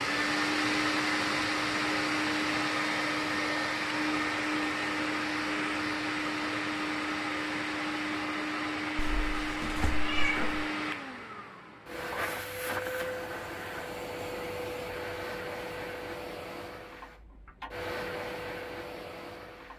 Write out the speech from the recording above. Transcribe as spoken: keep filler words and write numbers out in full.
(no speech)